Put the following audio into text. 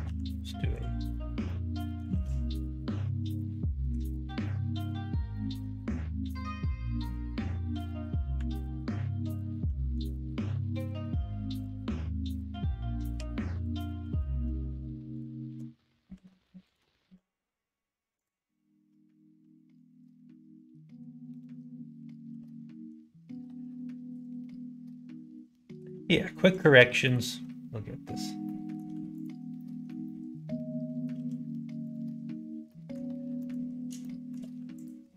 Let's do it. Yeah, quick corrections. We'll get this.